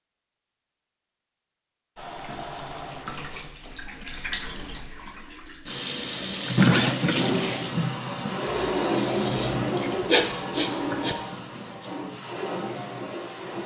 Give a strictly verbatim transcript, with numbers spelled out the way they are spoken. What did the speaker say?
(no speech)